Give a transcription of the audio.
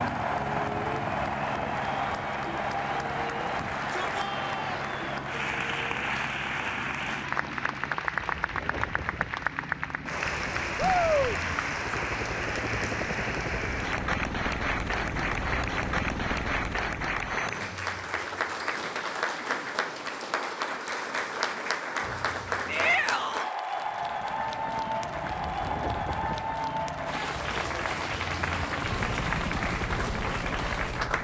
(no speech)